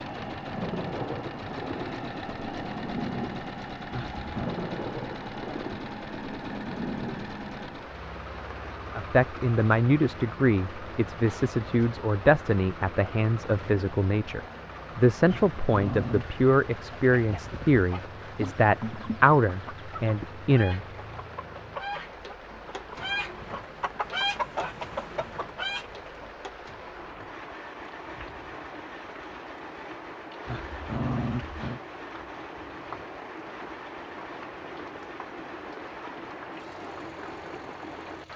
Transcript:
Affect in the minutest degree its vicissitudes or destiny at the hands of physical nature. The central point of the pure experience theory is that outer and inner.